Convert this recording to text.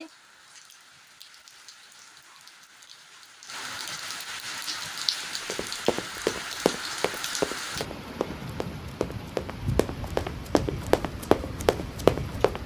(no speech)